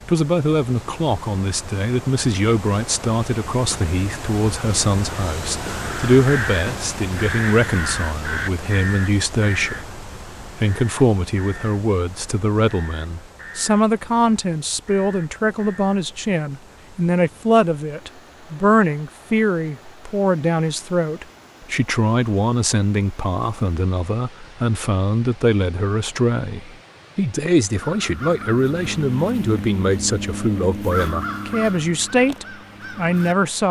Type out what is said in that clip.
It was about 11 o'clock on this day that Mrs. Yeobright started across the heath towards her son's house to do her best in getting reconciled with him and Eustacia, in conformity with her words to the Reddleman. Some of the contents spilled and trickled upon his chin, and then a flood of it, burning fury, poured down his throat. She tried one ascending path and another, and found that they led her astray. He dazed if I should like a relation of mine to have been made such a fool of by Emma. Cab, as you state, I never saw